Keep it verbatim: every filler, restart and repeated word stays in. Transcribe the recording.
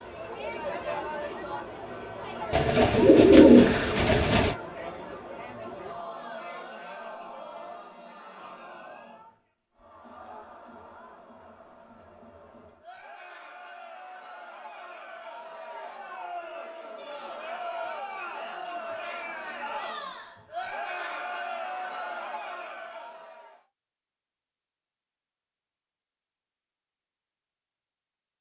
(no speech)